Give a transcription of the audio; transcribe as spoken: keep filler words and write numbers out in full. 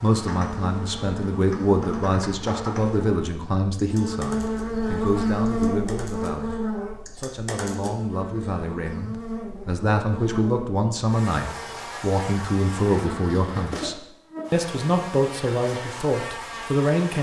Most of my time is spent in the great wood that rises just above the village and climbs the hillside, and goes down to the river in the valley. Such another long, lovely valley, Raymond, as that on which we looked one summer night, walking to and fro before your house. The mist was not both so light as we thought, for the rain came